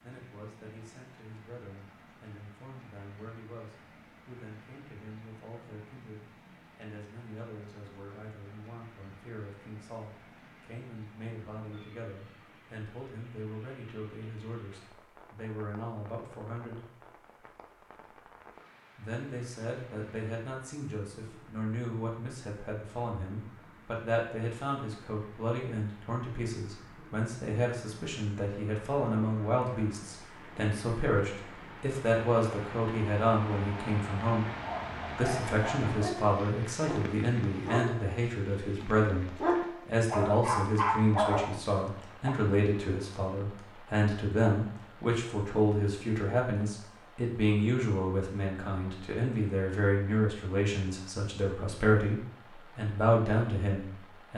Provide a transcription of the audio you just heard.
Then it was that he sent to his brethren, and informed them where he was, who then came to him with all their kindred, and as many others as were either in want or in fear of King Saul, came and made a body together, and told him they were ready to obey his orders. They were in all about 400. Then they said that they had not seen Joseph, nor knew what mishap had befallen him, but that they had found his coat bloody and torn to pieces, whence they had a suspicion that he had fallen among wild beasts, and so perished, if that was the coat he had on when he came from home. This affection of his father excited the envy and the hatred of his brethren, as did also his dreams which he saw, and related to his father, and to them, which foretold his future happiness, it being usual with mankind to envy their very nearest relations such their prosperity, and bowed down to him,